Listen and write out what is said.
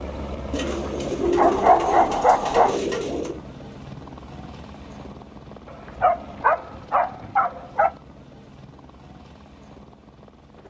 (no speech)